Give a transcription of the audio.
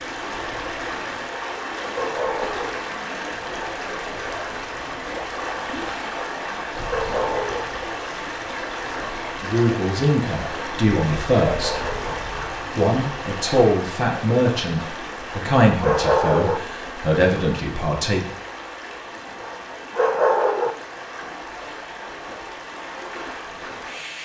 Rubles income due on the 1st. 1. A tall, fat merchant, a kind-hearted fellow, had evidently partaken.